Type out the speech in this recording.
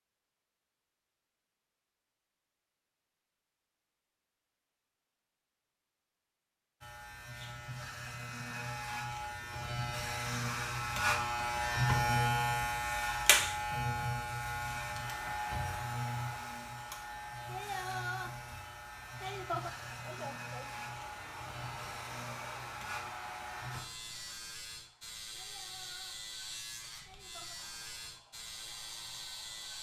(no speech)